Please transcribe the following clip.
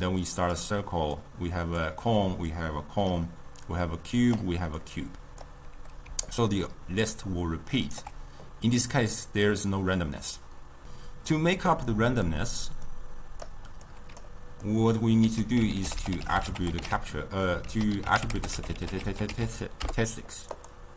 Then we start a circle. We have a cone, we have a cone, we have a cube, we have a cube. So the list will repeat. In this case, there's no randomness. To make up the randomness, what we need to do is to attribute the capture, to attribute the statistics.